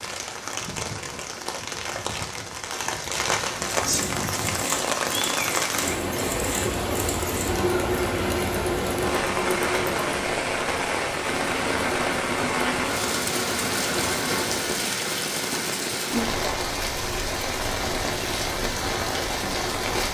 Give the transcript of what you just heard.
(no speech)